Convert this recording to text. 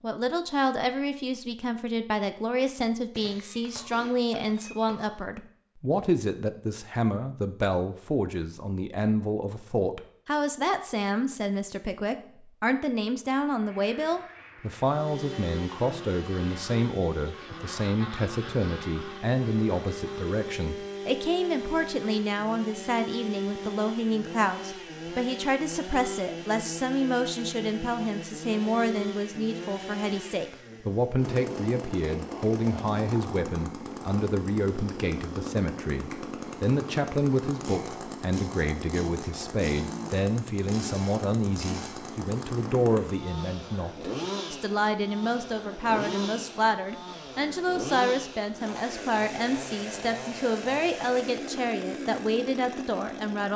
What little child ever refused to be comforted by that glorious sense of being seized strongly and swung upward? What is it that this hammer, the bell, forges on the anvil of a thought? How is that, Sam? Said Mr. Pickwick. Aren't the names down on the waybill? The files of men crossed over in the same order, at the same taciturnity, and in the opposite direction. It came importantly now on this sad evening with the low-hanging clouds, but he tried to suppress it, lest some emotion should impel him to say more than was needful for Hetty's sake. The wapentake reappeared, holding high his weapon, under the reopened gate of the cemetery. Then the chaplain with his book, and the gravedigger with his spade. Then, feeling somewhat uneasy, he went to the door of the inn and knocked. Most delighted and most overpowered and most flattered, Angelo Cyrus Bantam, Esquire, M.C., stepped into a very elegant chariot that waited at the door and rattled